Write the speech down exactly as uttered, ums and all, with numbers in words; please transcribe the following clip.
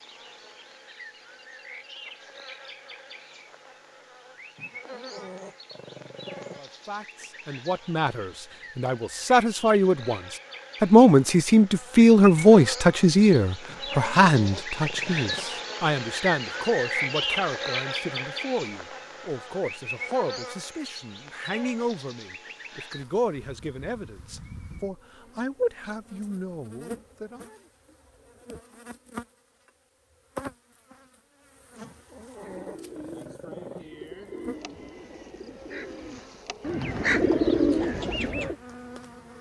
Facts and what matters, and I will satisfy you at once. At moments he seemed to feel her voice touch his ear, her hand touch his. I understand, of course, in what character I am sitting before you. Oh, of course, there's a horrible suspicion hanging over me, if Grigori has given evidence. For I would have you know that I...